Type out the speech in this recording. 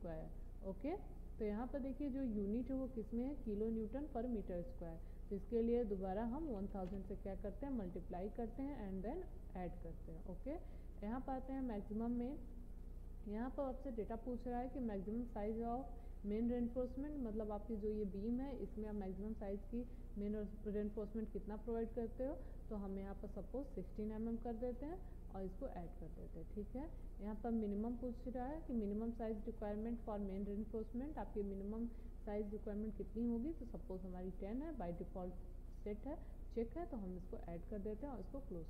Square. Okay, तो यहाँ पर देखिए जो यूनिट है वो किस में है, किलो न्यूटन पर मीटर स्क्वायर। तो इसके लिए दोबारा हम 1000 से क्या करते हैं, मल्टीप्लाई करते हैं एंड देन ऐड करते हैं। ओके, यहाँ पर आते हैं मैक्सिमम में। यहाँ पर आपसे डेटा पूछ रहा है कि maximum size of main reinforcement, मतलब आपकी जो ये बीम है इसमें आप मैक्सिमम साइज की मेन रेनफोर्समेंट कितना प्रोवाइड करते हो। तो हम यहाँ पर सपोज 16 mm कर देते हैं और इसको ऐड कर देते हैं। ठीक है, यहाँ पर मिनिमम पूछ रहा है कि minimum size requirement for main reinforcement, आपकी मिनिमम साइज रिक्वायरमेंट कितनी होगी। तो सपोज हमारी 10 है, बाय डिफ़ॉल्ट सेट है, चेक है, तो हम इसको ऐड कर देते हैं और इसको क्लोज